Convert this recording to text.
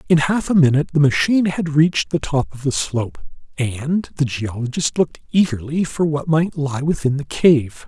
In half a minute the machine had reached the top of the slope, and the geologist looked eagerly for what might lie within the cave.